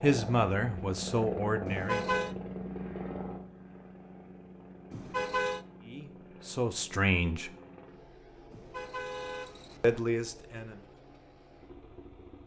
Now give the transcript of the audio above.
His mother was so ordinary, he so strange, deadliest enemy.